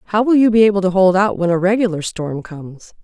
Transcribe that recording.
How will you be able to hold out when a regular storm comes?